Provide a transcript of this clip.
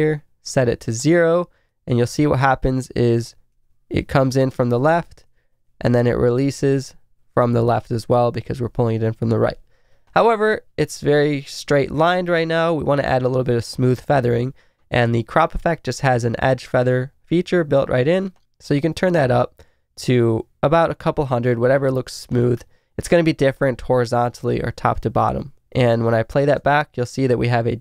here, set it to 0, and you'll see what happens is it comes in from the left and then it releases from the left as well because we're pulling it in from the right. However, it's very straight lined right now. We want to add a little bit of smooth feathering, and the crop effect just has an edge feather feature built right in. So you can turn that up to about a couple hundred, whatever looks smooth. It's going to be different horizontally or top to bottom. And when I play that back, you'll see that we have a